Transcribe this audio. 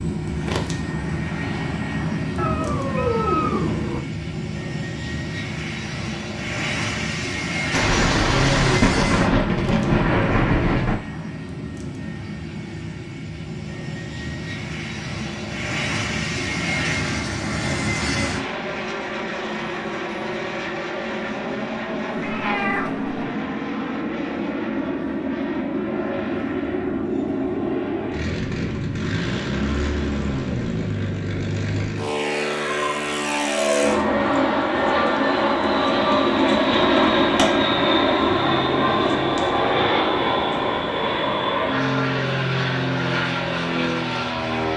(no speech)